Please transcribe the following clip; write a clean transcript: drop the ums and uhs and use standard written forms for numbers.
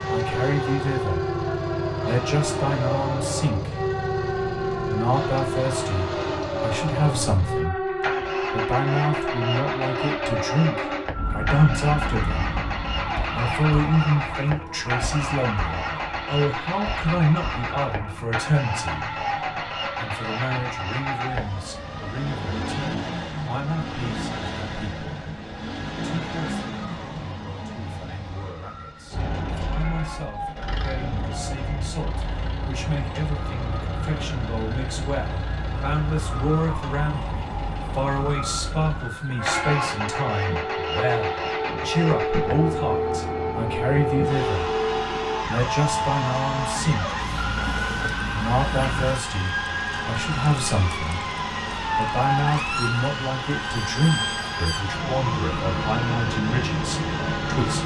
I carried thee thither. Let just thine arms sink. And art thou thirsty, I should have something, but thy mouth will not like it to drink. I dance after thee. I follow even faint traces longer. Oh, how could I not be idle for eternity? And for the marriage ring of rings, the ring of eternity, why not peace of the people? Too closely for Angora rapids. I myself am praying with the saving salt, which make everything in the confection bowl mix well. Boundless roareth around me, far away sparkle for me space and time. Well, cheer up, old heart, I carry thee thither. Let just thine arms sink. And art thou thirsty, I should have something, but thy mouth would not like it to drink. Which wandereth on high mountain ridges, twixt